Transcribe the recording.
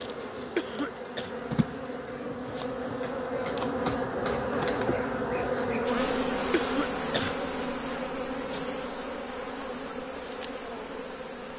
(no speech)